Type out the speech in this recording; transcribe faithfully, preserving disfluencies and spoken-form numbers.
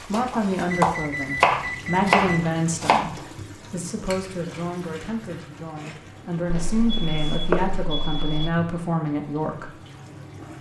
Mark on the underclothing, Magdalene Vanstone, is supposed to have joined or attempted to join under an assumed name a theatrical company now performing at York.